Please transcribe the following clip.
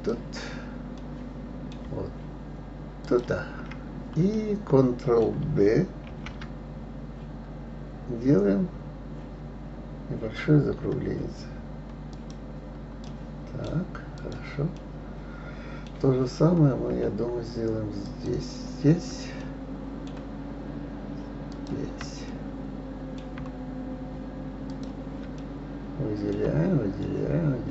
Вот туда. И Ctrl-B. Делаем небольшое закругление. Так, хорошо. То же самое мы, я думаю, сделаем здесь, здесь. Выделяем, выделяем,